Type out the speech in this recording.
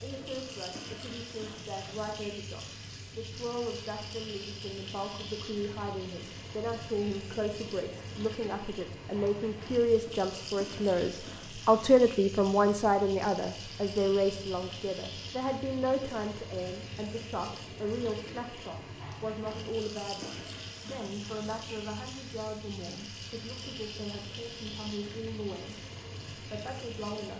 April 1st, the city seemed dead right near the dock. The swirl of dust and leaves and the bulk of the crew hiding him. Then I saw him close to Grace, looking up at it and making furious jumps for its nose, alternately from one side and the other, as they raced along together. There had been no time to aim, and the shot, a real snap shot, was not at all a bad one. Then, for a matter of 100 yards or more, it looked as if they had caught and tumbled all the way. But that was long enough.